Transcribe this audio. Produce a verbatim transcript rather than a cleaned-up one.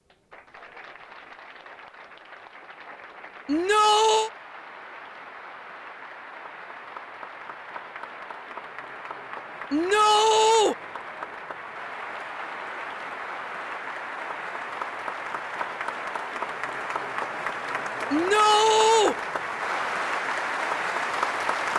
No! No! No!